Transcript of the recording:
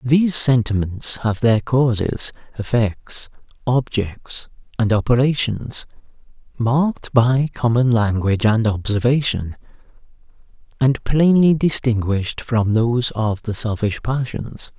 These sentiments have their causes, effects, objects, and operations, marked by common language and observation, and plainly distinguished from those of the selfish passions.